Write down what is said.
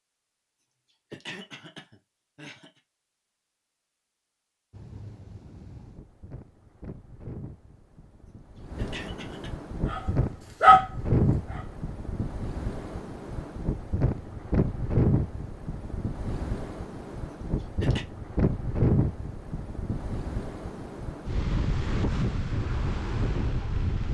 (no speech)